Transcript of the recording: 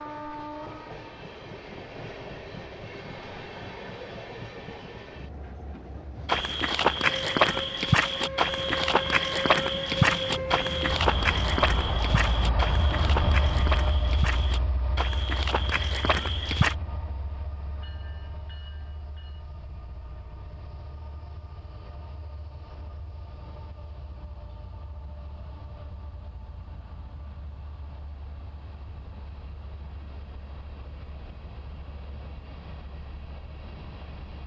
(no speech)